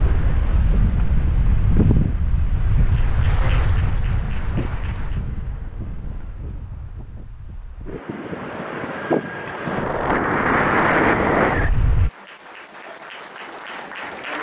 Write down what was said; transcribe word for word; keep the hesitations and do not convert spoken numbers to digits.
(no speech)